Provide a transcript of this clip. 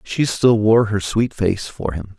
She still wore her sweet face for him.